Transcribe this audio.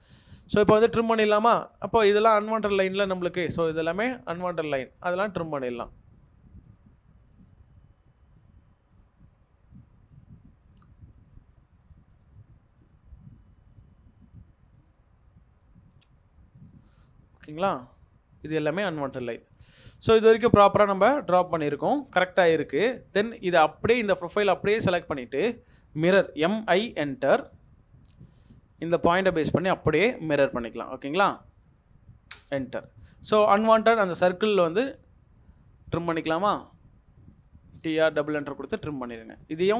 So இப்போ வந்து trim பண்ணிடலாமா? அப்போ இதெல்லாம் அன்வான்ட் லைனில் நம்மளுக்கு. ஸோ இதெல்லாமே அன்வான்ட் லைன், அதெல்லாம் ட்ரிம் பண்ணிடலாம். ஓகேங்களா? இது எல்லாமே அன்வான்ட் லைன். ஸோ இது வரைக்கும் ப்ராப்பராக நம்ம ட்ராப் பண்ணியிருக்கோம், கரெக்டாக இருக்குது. தென் இதை அப்படியே இந்த ப்ரொஃபைல் அப்படியே செலக்ட் பண்ணிவிட்டு மிரர் MI என்டர், இந்த பாயிண்ட்டை பேஸ் பண்ணி அப்படியே மிரர் பண்ணிக்கலாம். ஓகேங்களா? என்டர். ஸோ அன்வான்ட் அந்த சர்க்கிளில் வந்து ட்ரிம் பண்ணிக்கலாமா? TR டபுள் என்டர் கொடுத்து ட்ரிம் பண்ணிடுங்க. இதையும்